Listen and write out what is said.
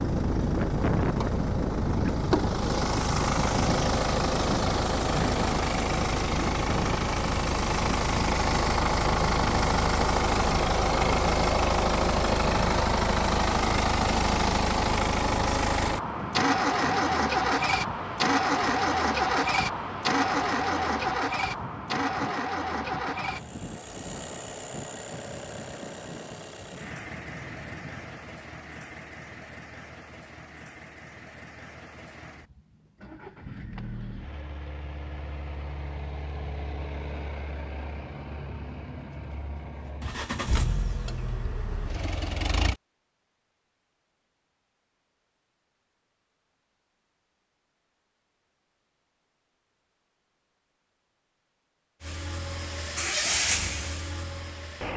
(no speech)